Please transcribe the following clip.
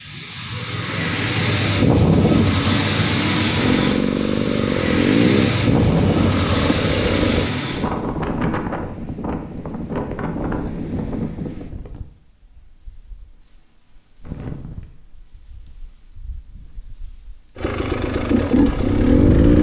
(no speech)